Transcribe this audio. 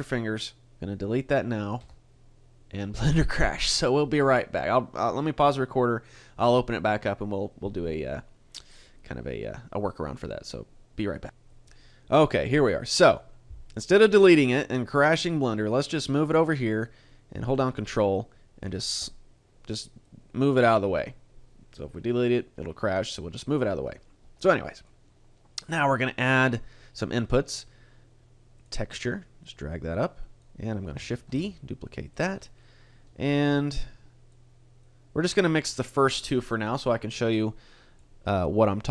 fingers. I'm going to delete that now. And Blender crashed, so we'll be right back. Let me pause the recorder. I'll open it back up, and we'll do a kind of a workaround for that. So be right back. Okay, here we are. So instead of deleting it and crashing Blender, let's just move it over here and hold down Control and just move it out of the way. So if we delete it, it'll crash. So we'll just move it out of the way. So anyways, now we're going to add some inputs. Texture. Just drag that up, and I'm going to Shift D, duplicate that. And we're just going to mix the first two for now so I can show you what I'm